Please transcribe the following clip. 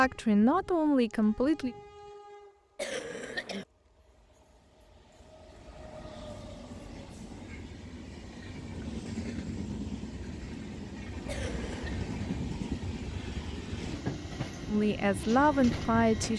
factory not only completely as love and piety